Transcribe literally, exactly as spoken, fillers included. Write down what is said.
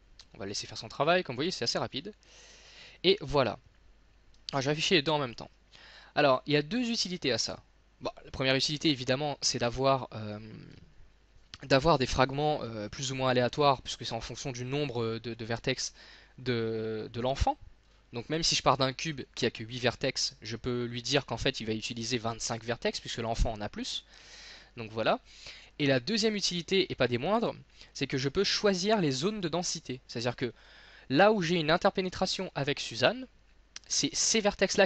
On va le laisser faire son travail, comme vous voyez c'est assez rapide. Et voilà. Alors je vais afficher les deux en même temps. Alors il y a deux utilités à ça. Bon, la première utilité évidemment c'est d'avoir euh, d'avoir des fragments euh, plus ou moins aléatoires, puisque c'est en fonction du nombre de, de vertex de, de l'enfant. Donc même si je pars d'un cube qui a que huit vertex, je peux lui dire qu'en fait il va utiliser vingt-cinq vertex, puisque l'enfant en a plus. Donc voilà. Et la deuxième utilité, et pas des moindres, c'est que je peux choisir les zones de densité. C'est-à-dire que là où j'ai une interpénétration avec Suzanne, c'est ces vertex-là